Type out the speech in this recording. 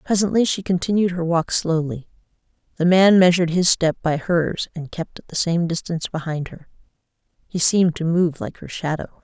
Presently she continued her walk slowly. The man measured his step by hers and kept at the same distance behind her. He seemed to move like her shadow.